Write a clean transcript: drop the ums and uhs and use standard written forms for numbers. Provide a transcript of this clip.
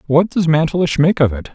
What does Mantelish make of it?